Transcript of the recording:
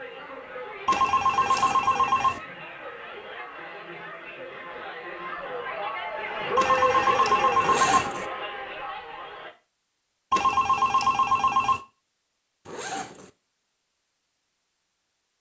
(no speech)